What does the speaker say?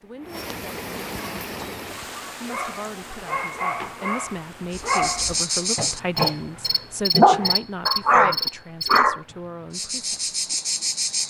The window he must have already put out his light, and Miss Mapp made haste over her little tidy needs, so that she might not be found a transgressor to her own precepts.